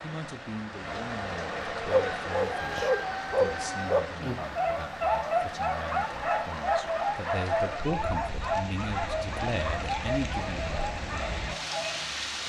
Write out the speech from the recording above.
He might have been the one man of 12 rifles for the small fitting around corners, but there is but poor comfort in being able to declare that any given